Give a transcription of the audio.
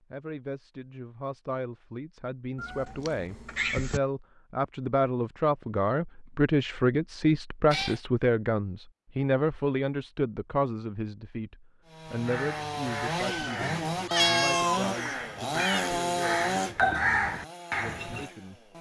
Every vestige of hostile fleets had been swept away, until, after the Battle of Trafalgar, British frigates ceased practice with their guns. He never fully understood the causes of his defeat, and never excused it by pleading.